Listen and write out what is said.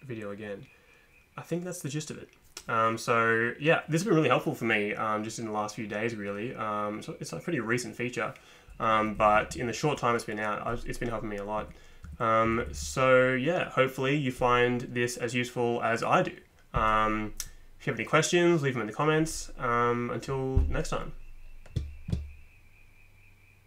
video again. I think that's the gist of it. So yeah, this has been really helpful for me just in the last few days, really. So it's a pretty recent feature, but in the short time it's been out, it's been helping me a lot. So yeah, hopefully you find this as useful as I do. If you have any questions, leave them in the comments. Until next time.